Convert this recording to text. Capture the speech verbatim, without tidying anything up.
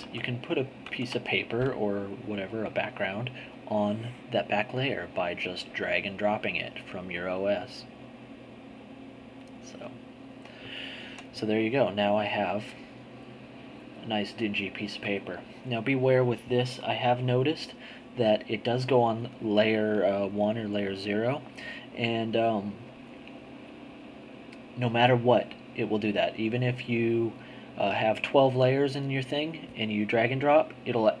you can put a piece of paper or whatever, a background, on that back layer by just drag and dropping it from your O S. So, so there you go. Now I have a nice dingy piece of paper. Now beware with this. I have noticed that it does go on layer uh, one or layer zero, and um, no matter what, it will do that. Even if you uh, have twelve layers in your thing and you drag and drop, it'll